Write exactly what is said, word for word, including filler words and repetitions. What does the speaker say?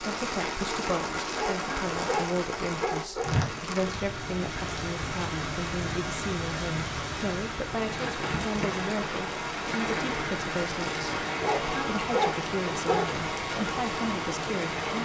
That's okay, push the button, then the panel to remove at the input. It prevented everything that customers had from being able to see or heard. No, but by a chance we pretend there's a miracle, and the deep cuts are very slight, with a hedge of the fluid surrounding, and five hundred is cured.